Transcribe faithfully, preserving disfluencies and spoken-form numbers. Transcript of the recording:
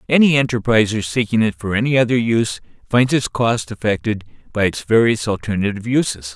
Any enterpriser seeking it for any other use finds it cost-effective by its various alternative uses.